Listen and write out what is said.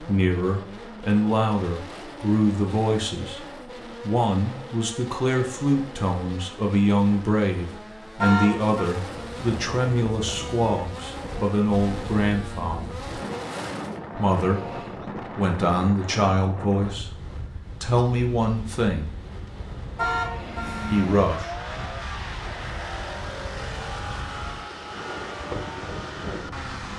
Nearer and louder grew the voices. One was the clear flute tones of a young brave, and the other the tremulous squawks of an old grandfather. "Mother," went on the child voice, "tell me one thing." He rushed.